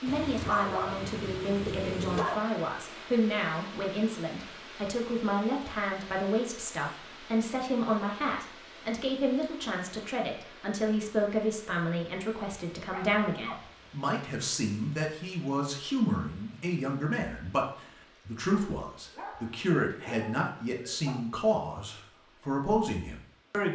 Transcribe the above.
Many a time I longed to be no bigger than John Fry was, whom now, when insolent, I took with my left hand by the waist stuff and set him on my hat, and gave him little chance to tread it until he spoke of his family and requested to come down again. Might have seemed that he was humoring a younger man, but the truth was the curate had not yet seen cause for opposing him.